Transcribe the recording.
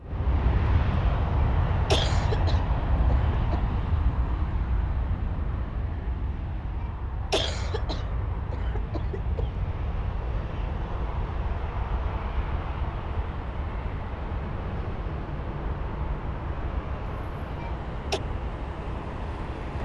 (no speech)